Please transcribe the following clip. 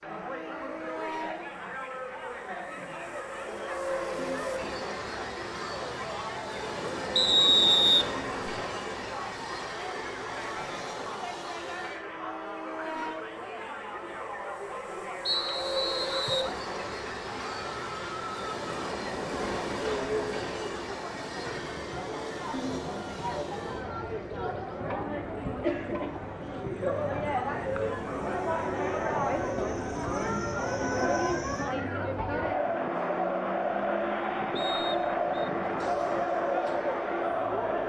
(no speech)